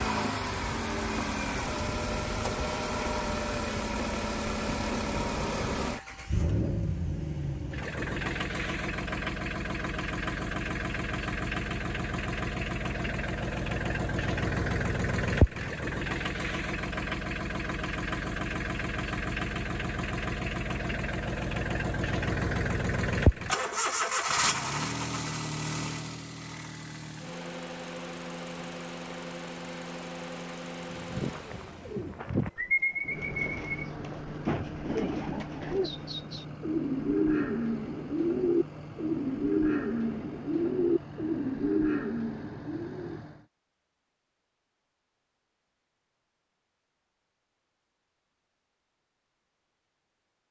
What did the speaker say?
(no speech)